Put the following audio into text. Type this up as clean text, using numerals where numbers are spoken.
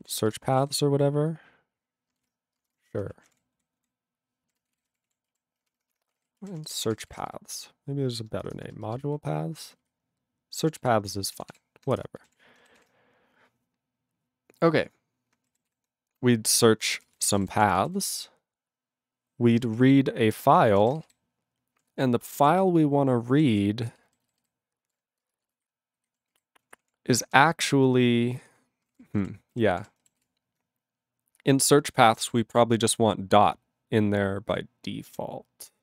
search paths or whatever. Sure. And search paths. Maybe there's a better name. Module paths? Search paths is fine. Whatever. Okay. We'd search some paths. We'd read a file. And the file we want to read is actually... yeah. In search paths, we probably just want dot in there by default.